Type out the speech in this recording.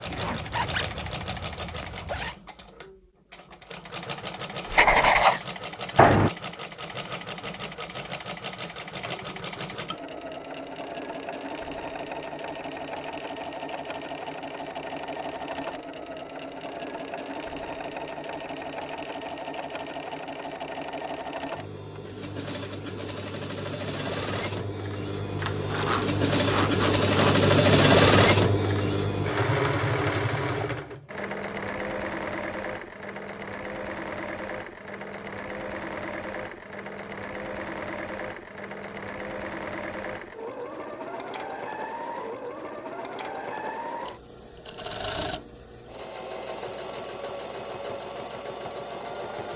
(no speech)